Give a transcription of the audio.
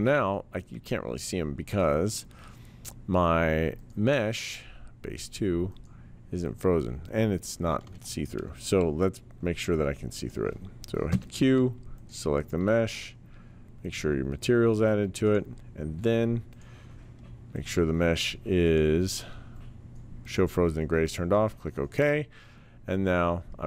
Now, you can't really see them because my mesh, base 2, isn't frozen. And it's not see-through. So let's make sure that I can see through it. So hit Q, select the mesh, make sure your material's added to it, and then make sure the mesh is show frozen and gray is turned off. Click OK. And now